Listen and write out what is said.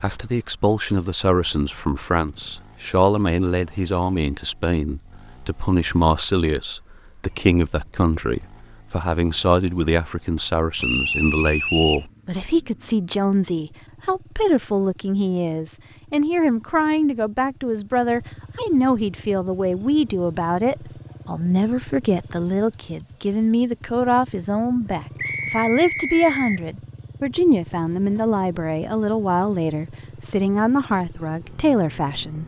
After the expulsion of the Saracens from France, Charlemagne led his army into Spain to punish Marsilius, the king of that country, for having sided with the African Saracens in the late war. But if he could see Jonesy, how pitiful looking he is, and hear him crying to go back to his brother, I know he'd feel the way we do about it. I'll never forget the little kid giving me the coat off his own back, if I live to be 100. Virginia found them in the library a little while later, sitting on the hearthrug, tailor fashion.